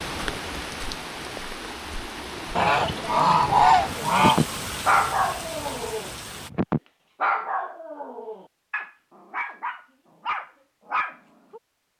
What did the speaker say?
(no speech)